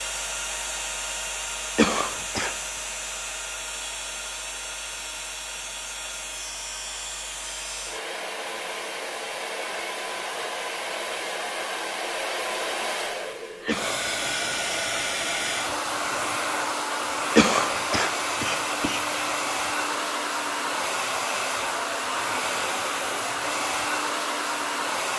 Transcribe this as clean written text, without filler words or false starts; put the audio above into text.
(no speech)